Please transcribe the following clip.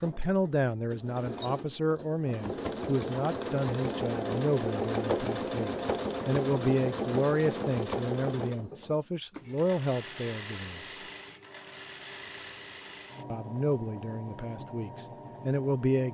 From Pennell down, there is not an officer or man who has not done his job nobly during the past years, and it will be a glorious thing to remember the unselfish, loyal help they are giving us. Nobly during the past weeks, and it will be a